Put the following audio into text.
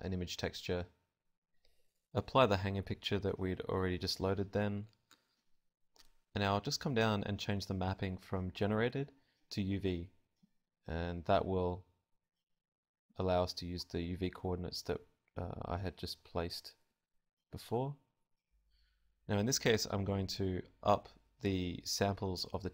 an image texture. Apply the hanger picture that we'd already just loaded then. And now I'll just come down and change the mapping from generated to UV. And that will allow us to use the UV coordinates that I had just placed before. Now in this case I'm going to up the samples of the